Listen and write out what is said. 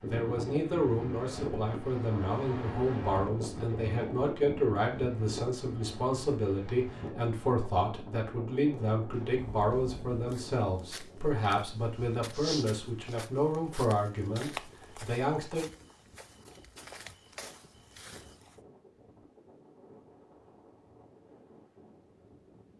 There was neither room nor supply for them now in their home barrows, and they had not yet arrived at the sense of responsibility and forethought that would lead them to dig barrows for themselves. Perhaps, but with a firmness which left no room for argument, the youngster